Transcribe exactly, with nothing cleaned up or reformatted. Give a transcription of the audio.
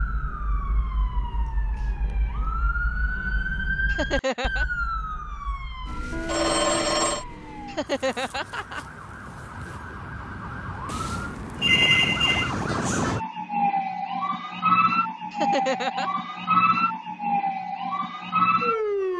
(no speech)